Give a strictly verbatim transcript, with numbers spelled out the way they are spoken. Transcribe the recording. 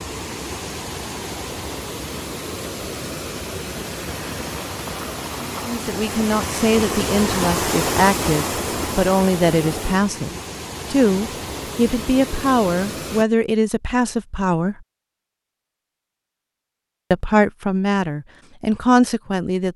That we cannot say that the intellect is active, but only that it is passive. two. If it be a power, whether it is a passive power, apart from matter, and consequently that